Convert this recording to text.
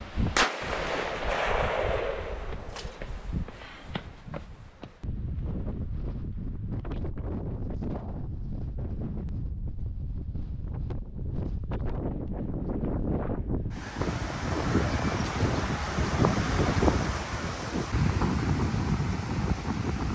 (no speech)